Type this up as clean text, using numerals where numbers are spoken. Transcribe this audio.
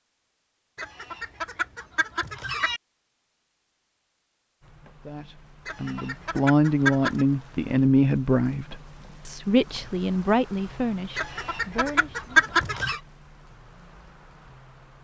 That and the blinding lightning the enemy had braved. Richly and brightly furnished, burnished.